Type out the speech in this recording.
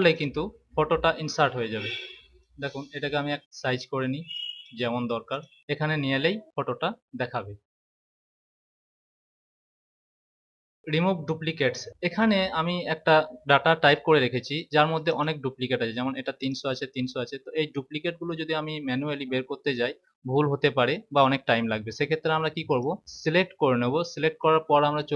কিন্তু ফটোটা ইনসার্ট হয়ে যাবে। দেখুন এটাকে আমি এক সাইজ করে নিই যেমন দরকার, এখানে নিয়ে এলেই ফটোটা দেখাবে। রিমুভ ডুপ্লিকেটস, এখানে আমি একটা ডাটা টাইপ করে রেখেছি যার মধ্যে অনেক ডুপ্লিকেট আছে, যেমন এটা 300 আছে 300 আছে। তো এই ডুপ্লিকেটগুলো যদি আমি ম্যানুয়ালি বের করতে যাই ভুল হতে পারে বা অনেক টাইম লাগবে। সেক্ষেত্রে আমরা কি করব, সিলেক্ট করে নেব। সিলেক্ট করার পর আমরা